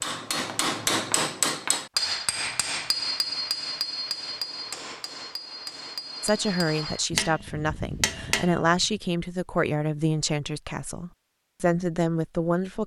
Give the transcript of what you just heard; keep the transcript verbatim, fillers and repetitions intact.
Such a hurry that she stopped for nothing, and at last she came to the courtyard of the enchanter's castle, presented them with the wonderful